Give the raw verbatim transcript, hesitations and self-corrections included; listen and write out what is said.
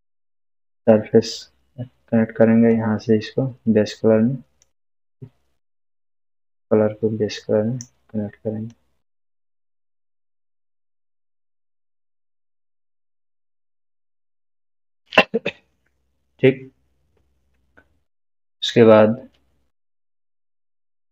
Surface connect करेंगे यहाँ से इसको बेस कलर में, कलर को बेस कलर में कनेक्ट करेंगे। ठीक, उसके बाद